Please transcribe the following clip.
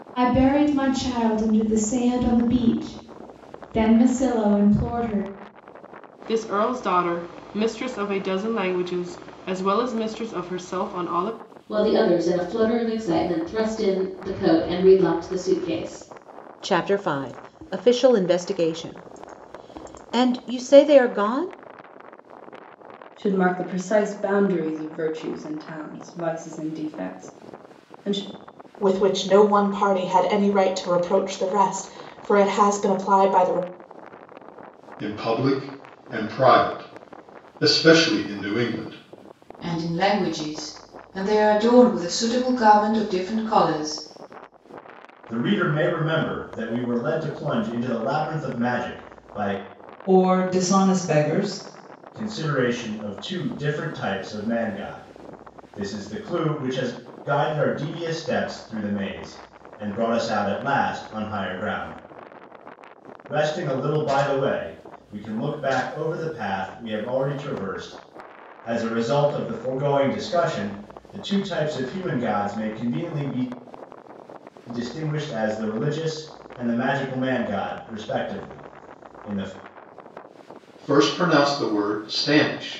I buried my child under the sand on the beach. Then Masilo implored her. This earl's daughter, mistress of a dozen languages, as well as mistress of herself on all of... While the others, in a flutter of excitement, thrust in the coat and relocked the suitcase. Chapter 5. Official Investigation. And you say they are gone? Should mark the precise boundaries of virtues and talents, vices and defects, and with which no one party had any right to reproach the rest, for it has been applied by the... In public and private, especially in New England. And in languages, and they are adorned with a suitable garment of different colors. The reader may remember that we were led to plunge into the labyrinth of magic by... Or dishonest beggars. Consideration of 2 different types of man-god. This is the clue which has guided our devious steps through the maze, and brought us out at last on higher ground. Resting a little by the way, we can look back over the path we have already traversed. As a result of the foregoing discussion, the 2 types of human gods may conveniently be distinguished as the religious and the magical man-god, respectively. In the first pronounce the word Standish.